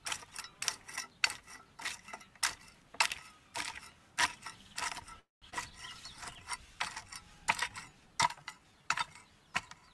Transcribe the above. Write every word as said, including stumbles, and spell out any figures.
(no speech)